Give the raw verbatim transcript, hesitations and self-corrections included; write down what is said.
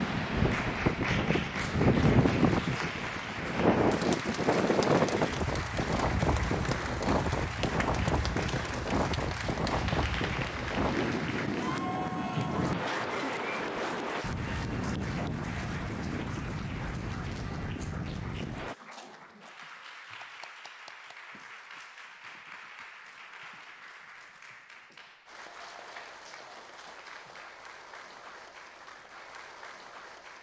(no speech)